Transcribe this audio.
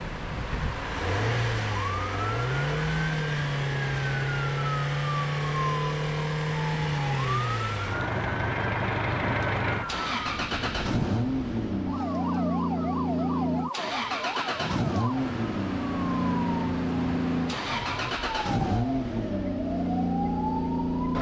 (no speech)